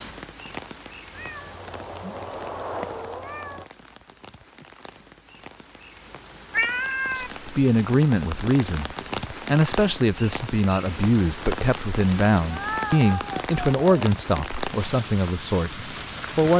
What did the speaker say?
Be in agreement with reason, and especially if this be not abused but kept within bounds, being into an organ stop or something of the sort. For